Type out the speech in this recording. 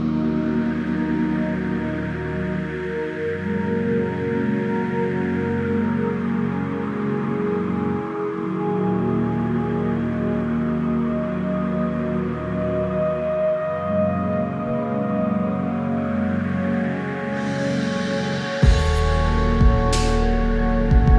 (no speech)